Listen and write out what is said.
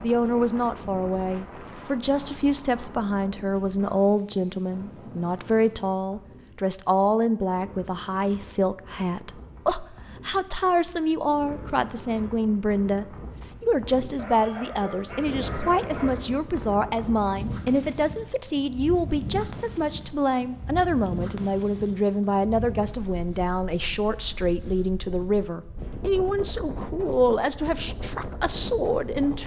The owner was not far away, for just a few steps behind her was an old gentleman, not very tall, dressed all in black with a high silk hat. "Oh, how tiresome you are!" cried the sanguine Brenda. "You are just as bad as the others, and it is quite as much your bazaar as mine, and if it doesn't succeed you will be just as much to blame." Another moment and they would have been driven by another gust of wind down a short street leading to the river. "Anyone so cruel as to have struck a sword into